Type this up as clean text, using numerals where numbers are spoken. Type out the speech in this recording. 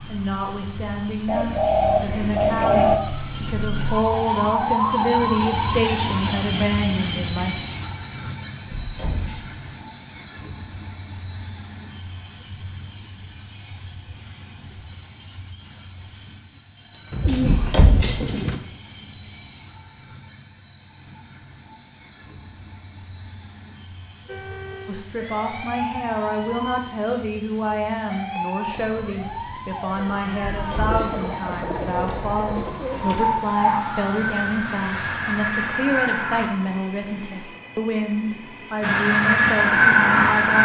And notwithstanding that, as in the cabin, she could withhold all sensibility of station had abandoned in life. Strip off my hair, I will not tell thee who I am, nor show thee, if on my head 1,000 times thou fall. Gilbert Blythe spelled her down in fast and left her clear out of sight in metal arithmetic. The wind, I blew myself behind like